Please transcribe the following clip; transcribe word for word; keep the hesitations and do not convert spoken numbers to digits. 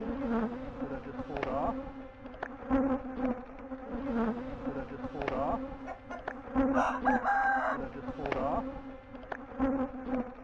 Could have just pulled off. Could have just pulled off. Could have just pulled off.